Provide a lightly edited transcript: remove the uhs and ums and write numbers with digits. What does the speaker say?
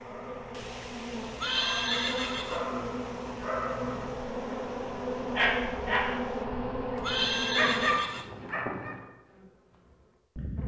(no speech)